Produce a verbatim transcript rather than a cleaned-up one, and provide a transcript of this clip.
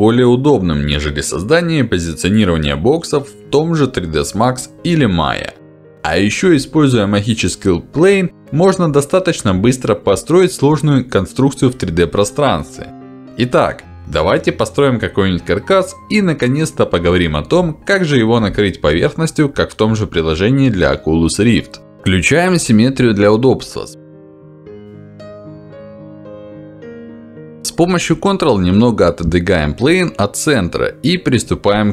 более удобным, нежели создание и позиционирование боксов в том же три дэс Max или Maya. А еще, используя Magic Plane, можно достаточно быстро построить сложную конструкцию в три дэ пространстве. Итак, давайте построим какой-нибудь каркас и наконец-то поговорим о том, как же его накрыть поверхностью, как в том же приложении для Oculus Rift. Включаем симметрию для удобства. С помощью Ctrl немного отодвигаем Plane от центра и приступаем